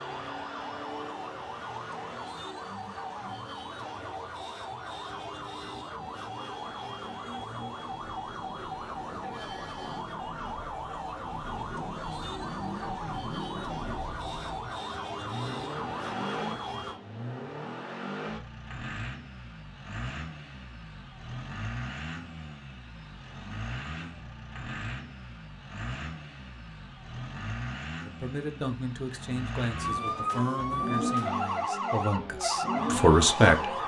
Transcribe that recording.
Permitted Duncan to exchange glances with the firm and piercing eyes of Uncas. For respect,